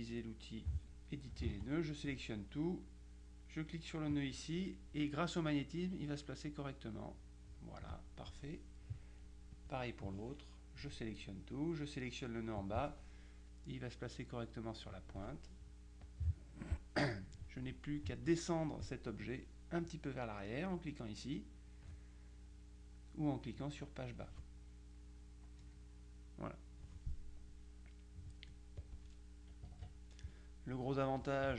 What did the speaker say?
utiliser l'outil éditer les nœuds, je sélectionne tout, je clique sur le nœud ici et grâce au magnétisme il va se placer correctement. Voilà, parfait. Pareil pour l'autre, je sélectionne tout, je sélectionne le nœud en bas, il va se placer correctement sur la pointe. Je n'ai plus qu'à descendre cet objet un petit peu vers l'arrière en cliquant ici ou en cliquant sur page bas. Voilà. Le gros avantage,